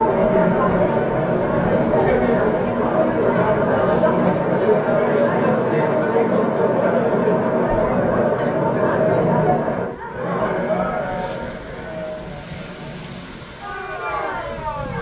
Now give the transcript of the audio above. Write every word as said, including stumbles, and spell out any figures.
(no speech)